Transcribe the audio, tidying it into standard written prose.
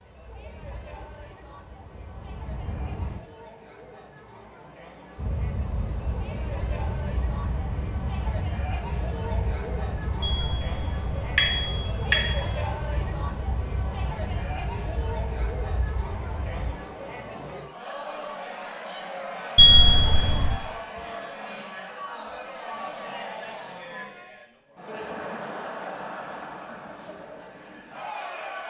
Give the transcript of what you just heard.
(no speech)